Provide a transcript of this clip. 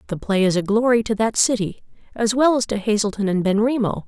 The play is a glory to that city, as well as to Hazleton and Ben Remo,